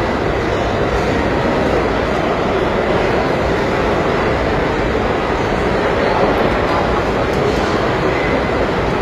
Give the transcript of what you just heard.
(no speech)